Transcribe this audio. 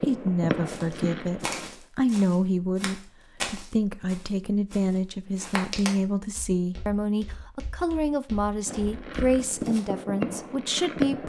He'd never forgive it. I know he wouldn't. To think I'd taken advantage of his not being able to see. Ceremony, a coloring of modesty, grace, and deference, which should be